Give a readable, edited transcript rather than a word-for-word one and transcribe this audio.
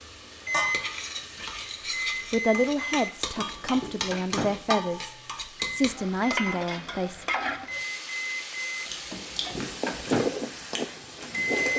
with their little heads tucked comfortably under their feathers. Sister Nightingale, they said.